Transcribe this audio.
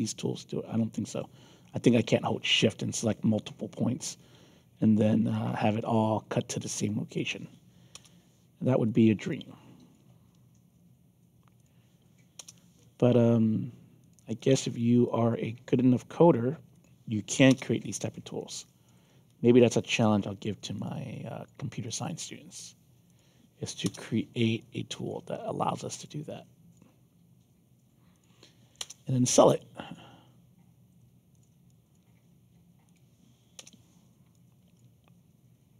these tools do it. I don't think so. I think I can't hold shift and select multiple points and then have it all cut to the same location. That would be a dream. But I guess if you are a good enough coder, you can create these type of tools. Maybe that's a challenge I'll give to my computer science students, is to create a tool that allows us to do that. And then sell it.